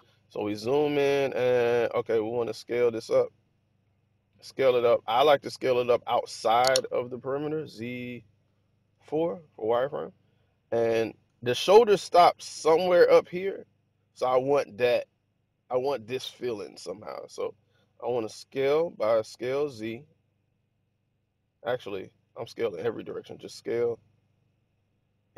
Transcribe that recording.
So we zoom in and, okay, we want to scale this up. Scale it up. I like to scale it up outside of the perimeter, Z4 for wireframe. And the shoulder stops somewhere up here. So I want that. I want this feeling somehow. So I want to scale by scale Z. Actually, I'm scaling every direction. Just scale